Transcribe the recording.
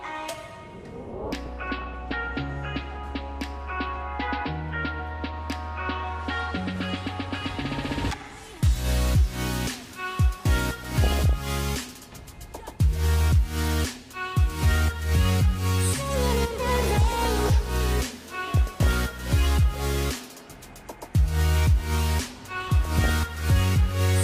(no speech)